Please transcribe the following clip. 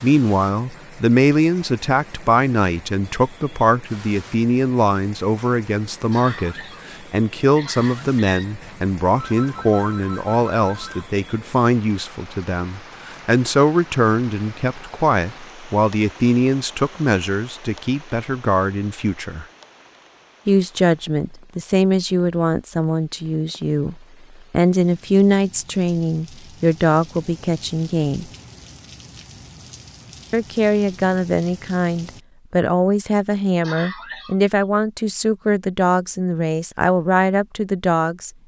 Meanwhile, the Malians attacked by night and took the part of the Athenian lines over against the market, and killed some of the men, and brought in corn and all else that they could find useful to them, and so returned and kept quiet, while the Athenians took measures to keep better guard in future. Use judgment, the same as you would want someone to use you, and in a few nights' training, your dog will be catching game. Never carry a gun of any kind, but always have a hammer, and if I want to succor the dogs in the race, I will ride up to the dogs